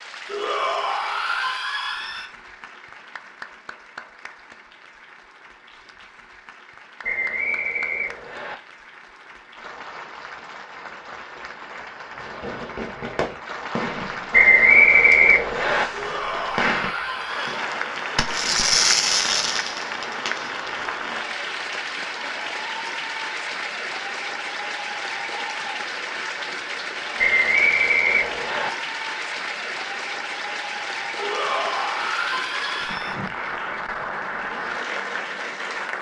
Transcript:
(no speech)